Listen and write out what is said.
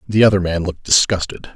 The other man looked disgusted.